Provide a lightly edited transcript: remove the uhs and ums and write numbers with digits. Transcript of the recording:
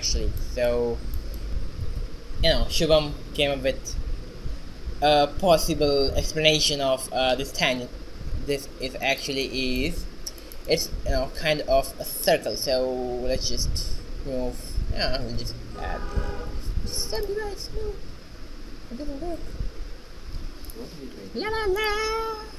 actually. So, you know, Shubham came up with a possible explanation of this tangent. This is actually it's, you know, kind of a circle. So let's just remove. Yeah, we'll just add. Send you guys. No, it doesn't work. La la la.